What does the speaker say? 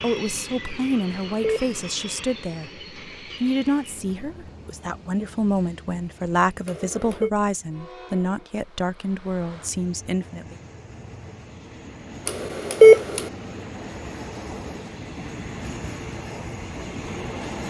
Oh, it was so plain in her white face as she stood there. And you did not see her? It was that wonderful moment when, for lack of a visible horizon, the not yet darkened world seems infinitely.